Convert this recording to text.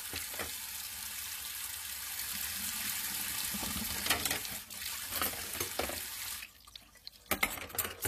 (no speech)